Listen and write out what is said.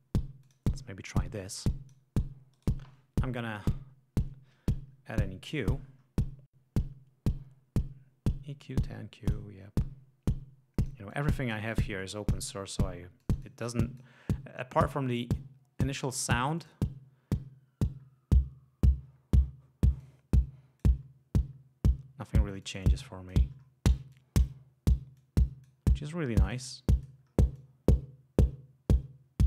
Let's maybe try this. I'm gonna add an EQ. EQ, tan Q, yep. You know, everything I have here is open source, so it doesn't, apart from the initial sound, nothing really changes for me, which is really nice.